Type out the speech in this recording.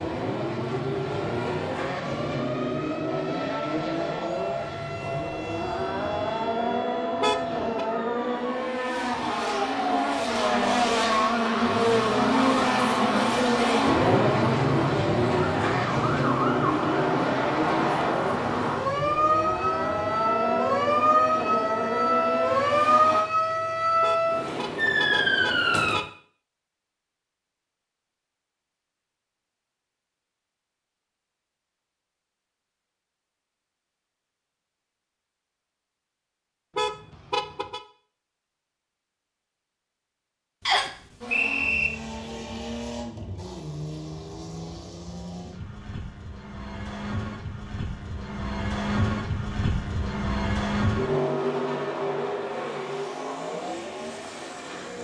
(no speech)